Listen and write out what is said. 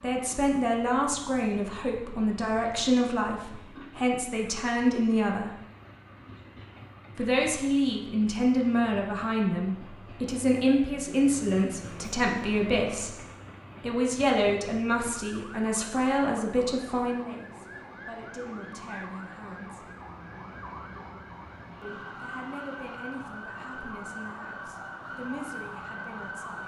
They had spent their last grain of hope on the direction of life, hence they turned in the other. For those who leave intended murder behind them, it is an impious insolence to tempt the abyss. It was yellowed and musty and as frail as a bit of fine lace, but it did not tear in her hands. There had never been anything but happiness in the house. The misery had been outside.